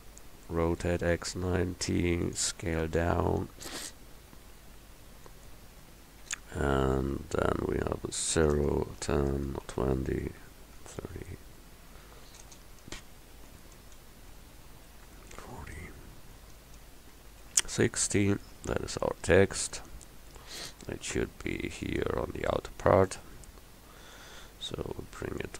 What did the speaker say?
rotate X90, scale down, and then we have a 0, 10, 20, 30, 40, 60. That is our text. It should be here on the outer part. So we bring it